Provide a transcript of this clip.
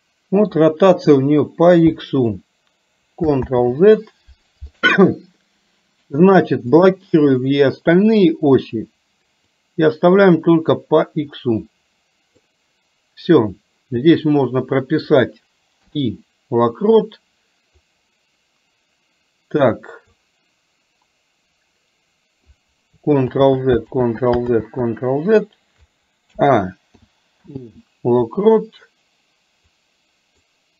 Вот ротация у нее по X. Ctrl-Z. Значит, блокируем ей остальные оси. И оставляем только по X. Все. Здесь можно прописать и лакрот. Так. Ctrl-Z, Ctrl-Z, Ctrl-Z. Лакрот.